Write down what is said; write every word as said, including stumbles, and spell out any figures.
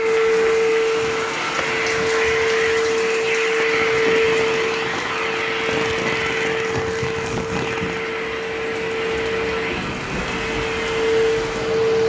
(no speech)